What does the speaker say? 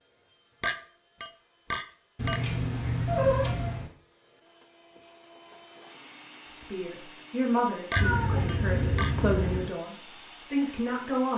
Spear, your mother, he exclaimed hurriedly, closing the door. Things cannot go on.